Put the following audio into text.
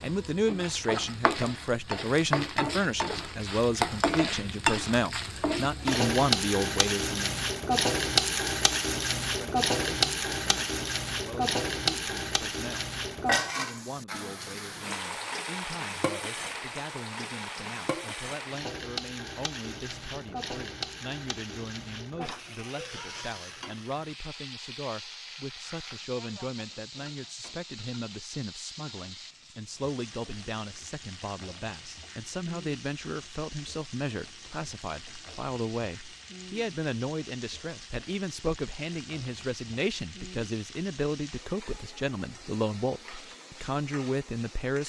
and with the new administration had come fresh decorations and furnishings, as well as a complete change of personnel. Not even one of the old waiters remained. In time, however, the gathering began to thin out, until at length there remained only this party of three. Nyngud enjoying a most delectable salad, and Roddy puffing a cigar with such a show of enjoyment that Nyngud suspected him of the sin of smuggling, and slowly gulping down a second bottle of Bass. And somehow the adventurer felt himself measured, classified, filed away. He had been annoyed and distressed, had even spoke of handing in his resignation because of his inability to cope with this gentleman, the lone wolf. Conjure with in the Paris